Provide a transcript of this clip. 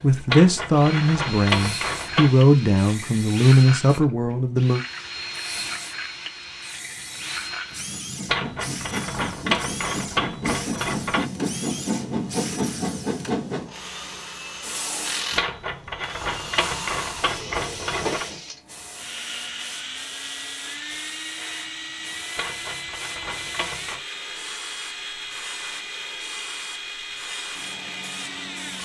With this thought in his brain, he rode down from the luminous upper world of the moon.